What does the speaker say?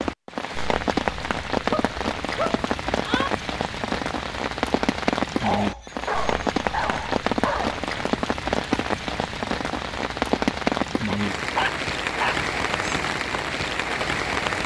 (no speech)